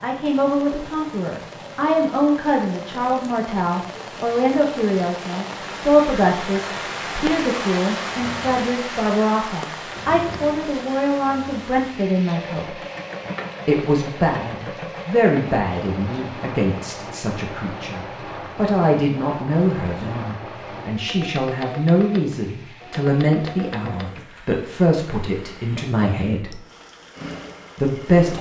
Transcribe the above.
I came over with a conqueror. I am own cousin to Charles Martel, Orlando Furiosa, Philip Augustus, Peter the Cruel, and Frederick Barbarossa. I sported the royal arms of Brentford in my coat. It was bad, very bad in me against such a creature, but I did not know her then, and she shall have no reason to lament the hour that first put it into my head. The best